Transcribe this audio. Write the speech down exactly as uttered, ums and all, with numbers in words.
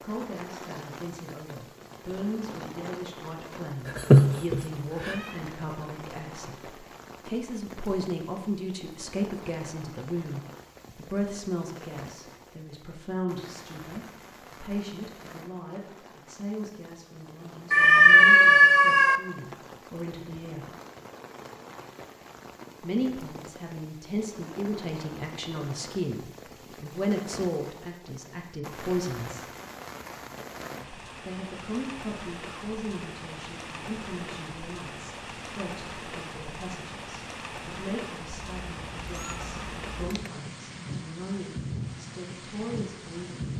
Cold-based heated oil burns with yellowish white flame, yielding water and carbonic acid. Cases of poisoning often due to escape of gas into the room. The breath smells of gas. There is profound stupor. The patient, if alive, exhales gas from the lungs or into the air. Many plants have an intensely irritating action on the skin, and when absorbed, act as active poisons. They have the common property of causing irritation and inflammation of the lungs, throat, and air passages, that make them stagnant bronchitis, bronchitis, and pneumonia, stertorous breathing,